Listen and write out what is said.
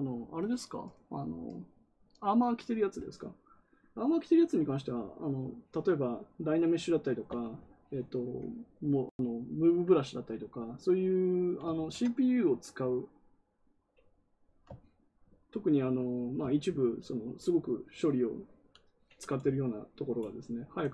あれですか、アーマー着てるやつですか。アーマー着てるやつに関しては、例えばダイナメッシュだったりとか、ムーブブラシだったりとか、そういうCPU を使う、特に一部すごく処理を使っているようなところがですね、早く